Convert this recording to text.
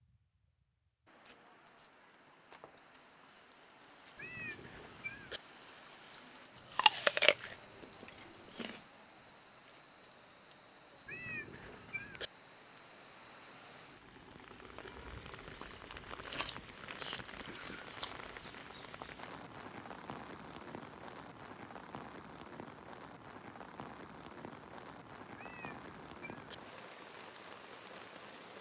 (no speech)